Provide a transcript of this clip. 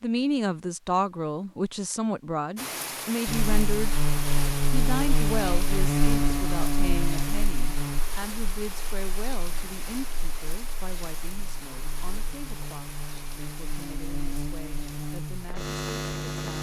The meaning of this doggerel, which is somewhat broad, may be rendered: he dined well who escapes without paying a penny, and who bids farewell to the innkeeper by wiping his nose on a tablecloth. People committed in this way that the magistrate